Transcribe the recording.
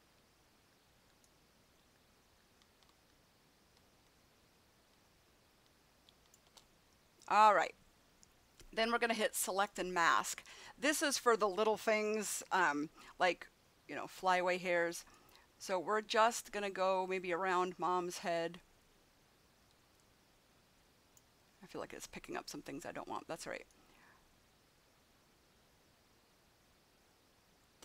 All right. Then we're going to hit select and mask. This is for the little things like, you know, flyaway hairs. So we're just going to go maybe around Mom's head. I feel like it's picking up some things I don't want. That's right.